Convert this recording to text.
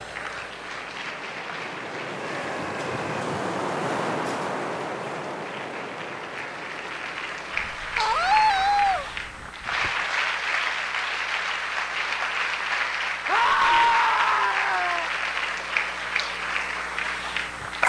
(no speech)